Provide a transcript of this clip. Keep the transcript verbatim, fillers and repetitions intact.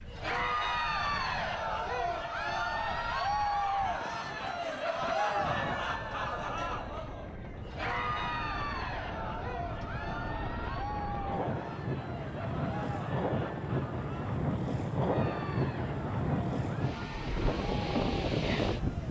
Yeah.